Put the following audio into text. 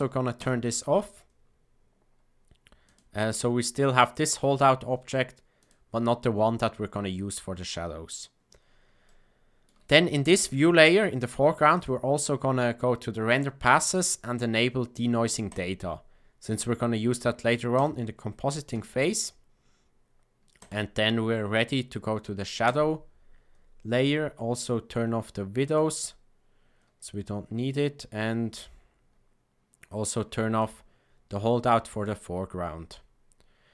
also gonna turn this off. So we still have this holdout object, but not the one that we're gonna use for the shadows. Then in this view layer in the foreground, we're also gonna go to the render passes and enable denoising data, since we're gonna use that later on in the compositing phase. And then we're ready to go to the shadow layer, also turn off the widows, so we don't need it, and also turn off the holdout for the foreground.